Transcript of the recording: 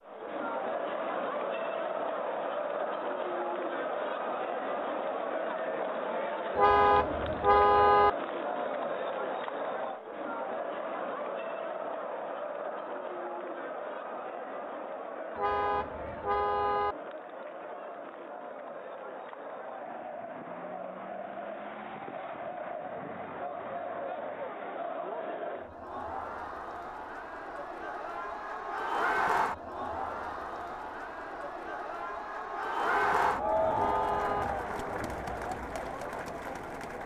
(no speech)